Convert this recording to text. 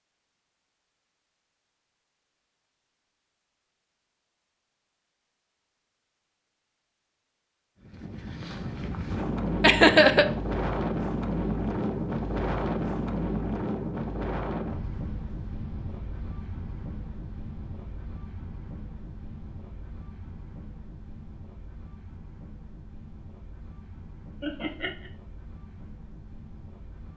(no speech)